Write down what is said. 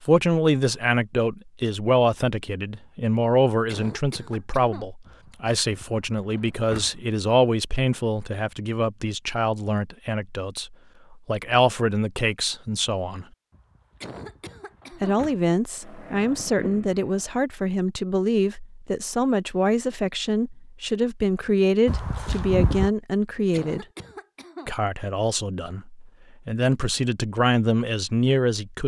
Fortunately, this anecdote is well authenticated and moreover is intrinsically probable. I say fortunately because it is always painful to have to give up these child-learnt anecdotes, like Alfred and the cakes and so on. At all events, I am certain that it was hard for him to believe that so much wise affection should have been created to be again uncreated. Cart had also done, and then proceeded to grind them as near as he could